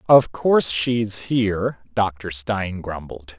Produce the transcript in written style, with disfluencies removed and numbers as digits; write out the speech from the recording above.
"Of course she's here," Dr. Stein grumbled.